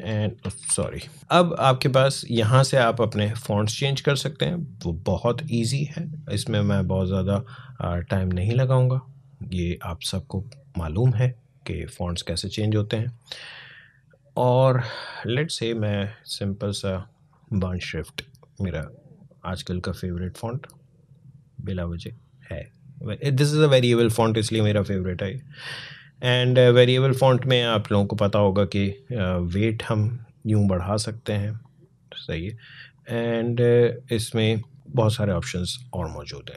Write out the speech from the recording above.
And sorry. अब आपके पास यहाँ से आप अपने फॉन्ट्स चेंज कर सकते हैं, वो बहुत इजी है, इसमें मैं बहुत ज़्यादा टाइम नहीं लगाऊंगा। ये आप सबको मालूम है कि फॉन्ट्स कैसे चेंज होते हैं। और लेट्स से मैं सिंपल सा बर्न श्रिफ्ट, मेरा आजकल का फेवरेट फॉन्ट बिला वजह है, this is a variable font इसलिए मेरा फेवरेट है। एंड वेरिएबल फॉन्ट में आप लोगों को पता होगा कि वेट हम यूँ बढ़ा सकते हैं, सही है। एंड इसमें बहुत सारे ऑप्शंस और मौजूद हैं।